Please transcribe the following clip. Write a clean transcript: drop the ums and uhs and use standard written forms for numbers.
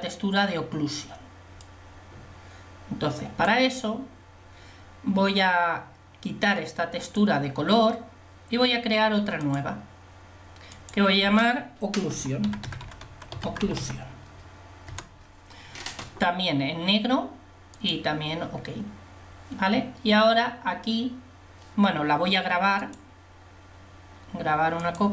textura de oclusión. Entonces, para eso voy a quitar esta textura de color y voy a crear otra nueva, que voy a llamar oclusión. Oclusión. También en negro y también ok. ¿Vale? Y ahora aquí, bueno, la voy a grabar una copia.